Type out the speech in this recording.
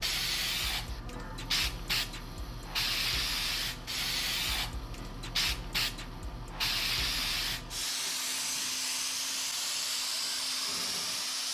(no speech)